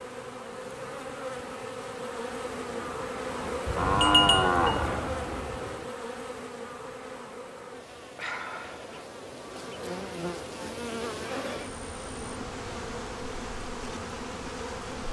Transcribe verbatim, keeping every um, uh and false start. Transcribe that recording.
(no speech)